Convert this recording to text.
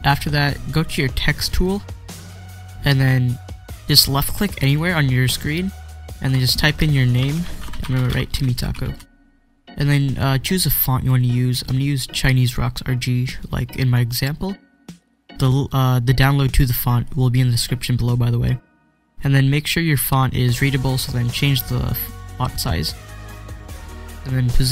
After that, go to your text tool, and then just left click anywhere on your screen, and then just type in your name. Remember, right, Timmy Taco. And then choose a font you want to use. I'm going to use Chinese Rocks RG, like in my example. The download to the font will be in the description below, by the way. And then make sure your font is readable, so then change the font size. And then position